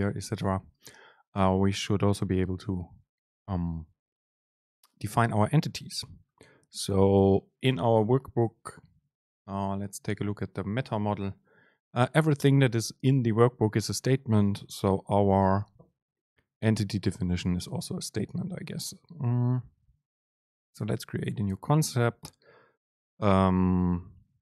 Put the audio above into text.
etc. We should also be able to define our entities. So in our workbook, let's take a look at the meta model. Everything that is in the workbook is a statement, so our entity definition is also a statement, I guess. So let's create a new concept.